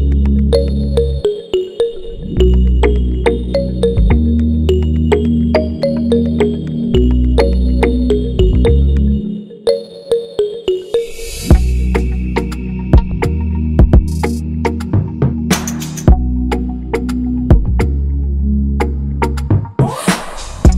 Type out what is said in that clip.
(no speech)